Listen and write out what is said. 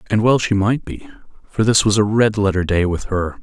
And well she might be, for this was a red-letter day with her.